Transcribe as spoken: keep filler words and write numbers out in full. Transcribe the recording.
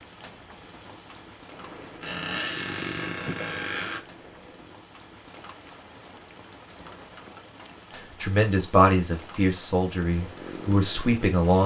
Tremendous bodies of fierce soldiery who were sweeping along